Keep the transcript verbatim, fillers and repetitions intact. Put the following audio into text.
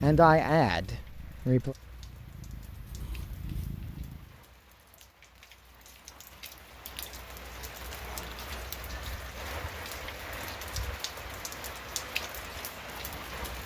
And I add... Repl